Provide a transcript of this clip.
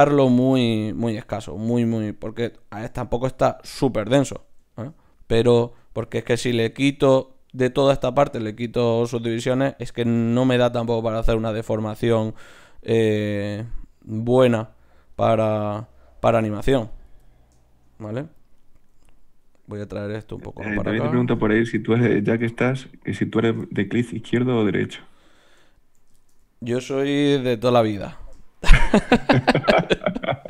muy escaso, porque tampoco está súper denso, ¿eh? Pero porque es que si le quito de toda esta parte, le quito subdivisiones, es que no me da tampoco para hacer una deformación buena para animación, ¿vale? Voy a traer esto un poco para acá. También te pregunto por ahí si tú eres, ya que estás, si tú eres de clic izquierdo o derecho. Yo soy de toda la vida.